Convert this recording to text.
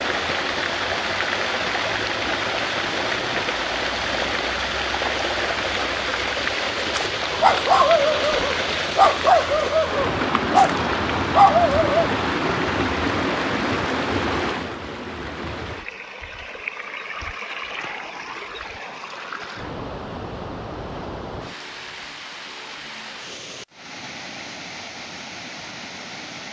(no speech)